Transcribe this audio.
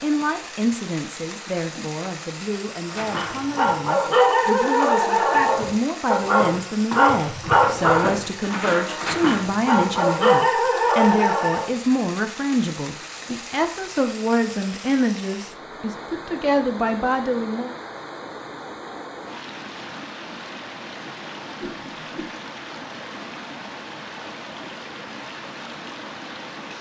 In like incidences, therefore, of the blue and red upon the lens, the blue was refracted more by the lens than the red, so as to converge sooner by 1.5 inches, and therefore is more refrangible. The essence of words and images is put together by bodily motion.